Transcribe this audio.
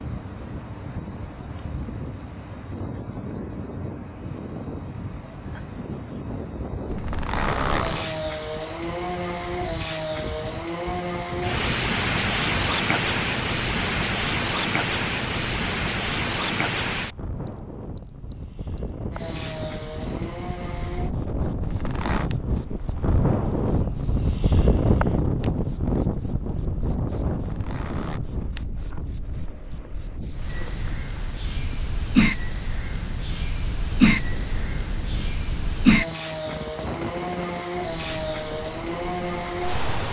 (no speech)